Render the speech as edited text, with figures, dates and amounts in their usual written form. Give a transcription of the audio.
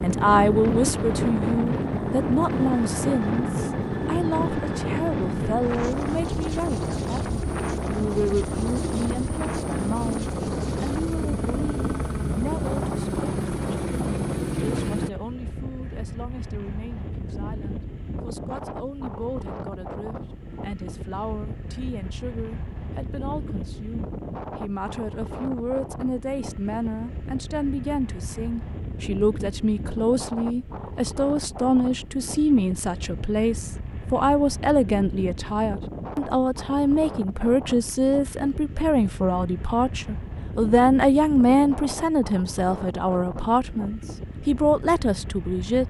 And I will whisper to you that not long since I loved a terrible fellow who made me very unhappy. You will reprove me and close my mouth, and you will agree never to speak. This was their only food as long as they remained on King's Island, for Scott's only boat had got adrift, and his flour, tea and sugar had been all consumed. He muttered a few words in a dazed manner, and then began to sing. She looked at me closely, as though astonished to see me in such a place, for I was elegantly attired, and our time making purchases and preparing for our departure. Then a young man presented himself at our apartments. He brought letters to Brigitte,